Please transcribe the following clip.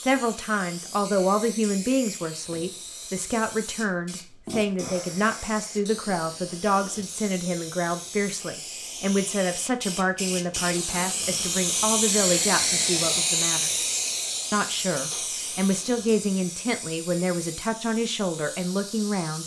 Several times, although all the human beings were asleep, the scout returned, saying that they could not pass through the crowd, for the dogs had scented him and growled fiercely, and would set up such a barking when the party passed as to bring all the village out to see what was the matter. Not sure, and was still gazing intently when there was a touch on his shoulder, and looking round,